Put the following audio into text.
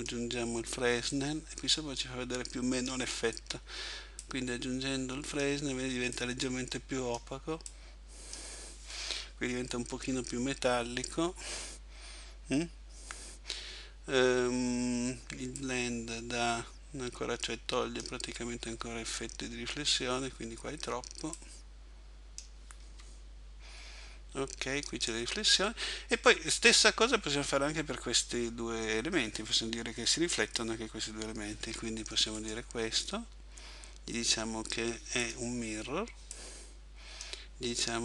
aggiungiamo il Fresnel e qui sopra ci fa vedere più o meno l'effetto, quindi aggiungendo il Fresnel diventa leggermente più opaco, qui diventa un pochino più metallico. Il blend ancora, cioè toglie praticamente ancora effetti di riflessione, quindi qua è troppo. Ok, qui c'è la riflessione, e poi stessa cosa possiamo fare anche per questi due elementi, possiamo dire che si riflettono anche questi due elementi, quindi possiamo dire questo, gli diciamo che è un mirror, diciamo